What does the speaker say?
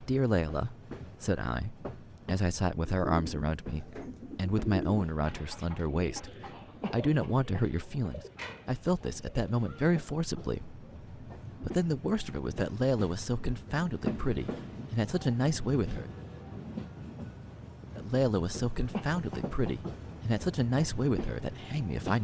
"Dear Layla," said I, as I sat with her arms around me, and with my own around her slender waist. "I do not want to hurt your feelings. I felt this at that moment very forcibly. But then the worst of it was that Layla was so confoundedly pretty, and had such a nice way with her. That hang me if I